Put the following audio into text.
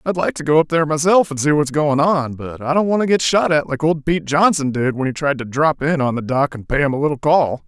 I'd like to go up there myself and see what's going on, but I don't want to get shot at like old Pete Johnson did when he tried to drop in on the dock and pay him a little call.